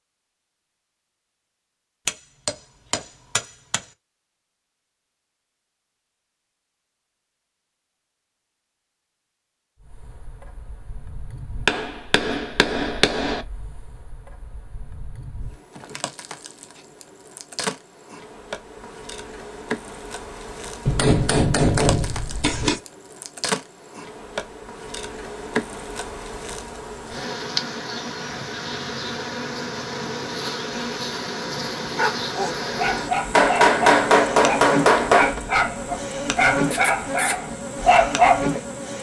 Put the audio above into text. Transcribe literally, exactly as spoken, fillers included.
(no speech)